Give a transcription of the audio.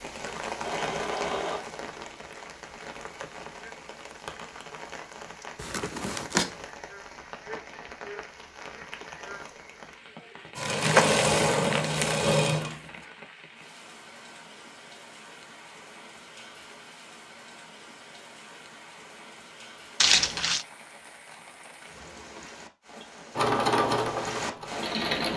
(no speech)